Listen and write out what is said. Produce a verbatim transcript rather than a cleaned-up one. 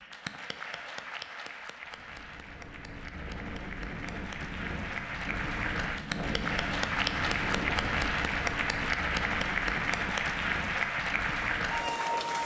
(no speech)